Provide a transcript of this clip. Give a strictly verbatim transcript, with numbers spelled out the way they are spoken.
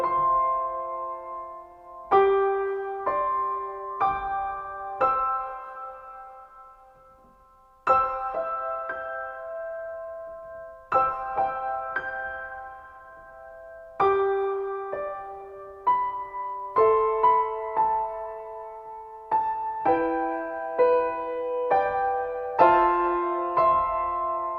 (no speech)